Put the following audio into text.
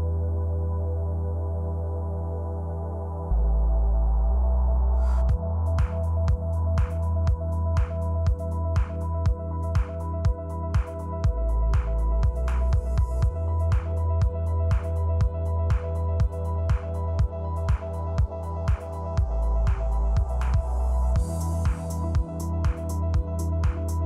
(no speech)